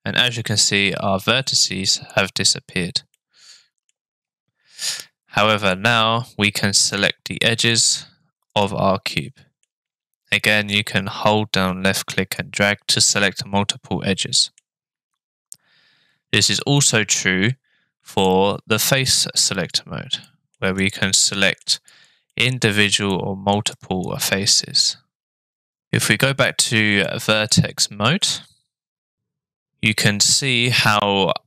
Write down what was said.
And as you can see, our vertices have disappeared. However, now we can select the edges of our cube. Again, you can hold down left click and drag to select multiple edges. This is also true for the face selector mode, where we can select individual or multiple faces. If we go back to vertex mode, you can see how